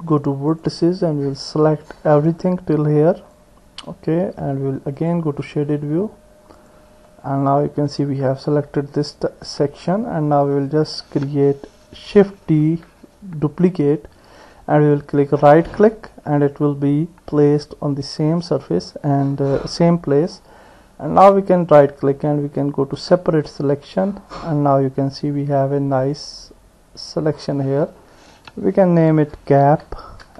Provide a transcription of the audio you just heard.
go to vertices and we'll select everything till here. Okay, and we'll again go to shaded view, and now you can see we have selected this section, and now we will just create Shift D duplicate, and we will click right click, and it will be placed on the same surface and same place. And now we can right click and we can go to separate selection, and now you can see we have a nice selection here. We can name it gap,